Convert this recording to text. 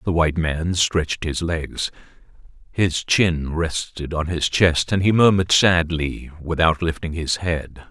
The white man stretched his legs. His chin rested on his chest, and he murmured sadly, without lifting his head,